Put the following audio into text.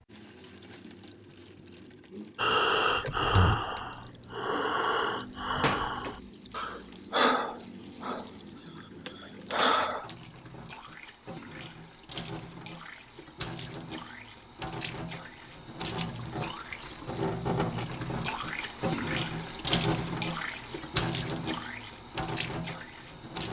(no speech)